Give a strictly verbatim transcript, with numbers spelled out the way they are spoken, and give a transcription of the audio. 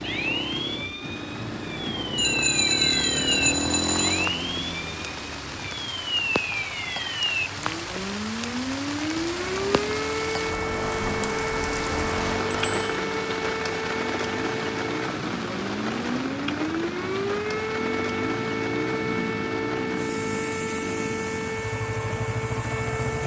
(no speech)